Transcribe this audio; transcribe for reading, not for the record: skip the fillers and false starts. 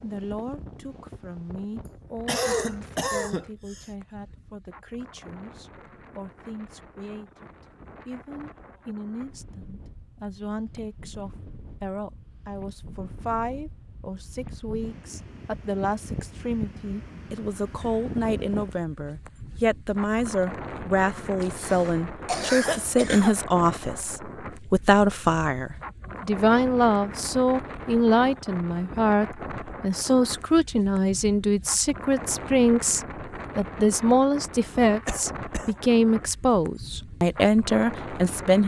The Lord took from me all the sensibility which I had for the creatures or things created, even in an instant, as one takes off a robe. I was for 5 or 6 weeks at the last extremity. It was a cold night in November, yet the miser, wrathfully sullen, chose to sit in his office, without a fire. Divine love so enlightened my heart, and so scrutinized into its secret springs, that the smallest defects became exposed. I'd enter and spend